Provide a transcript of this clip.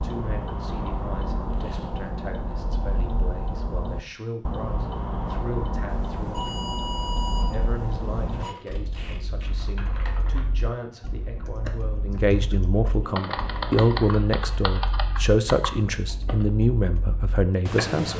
Two men with senior clients and desperate antagonists failing blades while their shrill cries thrilled Tad through and through. Never in his life had he gazed upon such a scene. Two giants of the equine world engaged in mortal combat. The old woman next door showed such interest in the new member of her neighbor's household.